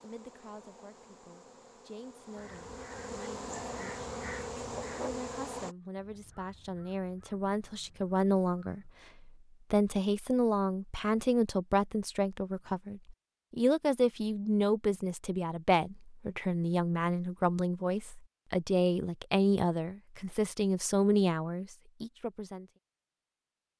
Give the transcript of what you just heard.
Amid the crowds of work people, Jane Snowden it was her custom, whenever dispatched on an errand, to run till she could run no longer, then to hasten along, panting until breath and strength were recovered. "You look as if you'd no business to be out of bed," returned the young man in a grumbling voice. "A day like any other, consisting of so many hours, each representing